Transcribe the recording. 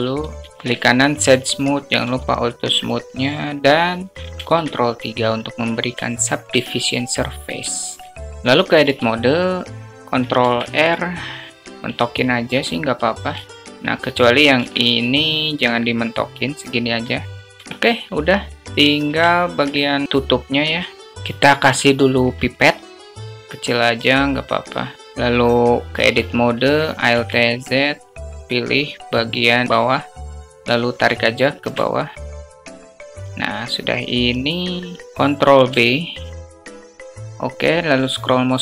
dulu, klik kanan set smooth, jangan lupa auto smoothnya, dan Ctrl 3 untuk memberikan subdivision surface. Lalu ke edit mode, Ctrl R, mentokin aja sih nggak apa-apa. Nah kecuali yang ini jangan dimentokin, segini aja. Oke, udah, tinggal bagian tutupnya ya. Kita kasih dulu pipet, kecil aja nggak apa-apa. Lalu ke edit mode, Alt Z, pilih bagian bawah, lalu tarik aja ke bawah. Nah sudah, ini Ctrl B. Oke, lalu scroll mouse